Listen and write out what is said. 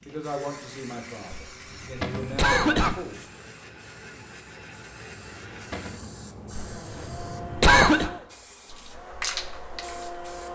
because I want to see my father. Then he will know I am not a fool.